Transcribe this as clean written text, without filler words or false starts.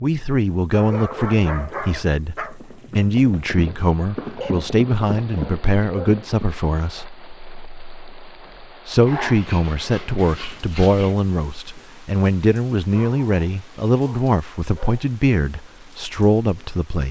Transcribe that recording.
"We three will go and look for game," he said, "and you, Tree Comber, will stay behind and prepare a good supper for us." So Tree Comber set to work to boil and roast, and when dinner was nearly ready, a little dwarf with a pointed beard strolled up to the place.